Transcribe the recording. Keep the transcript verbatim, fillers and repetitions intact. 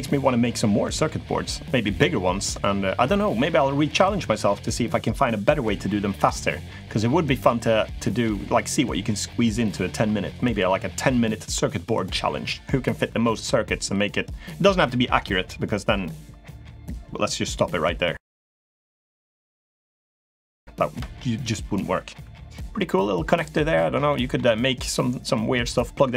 Makes me want to make some more circuit boards, maybe bigger ones, and uh, I don't know, maybe I'll re-challenge myself to see if I can find a better way to do them faster, because it would be fun to, to do, like, see what you can squeeze into a ten minute, maybe like a ten minute circuit board challenge. Who can fit the most circuits and make it, it doesn't have to be accurate, because then, well, let's just stop it right there. That just wouldn't work. Pretty cool little connector there, I don't know, you could uh, make some, some weird stuff, plug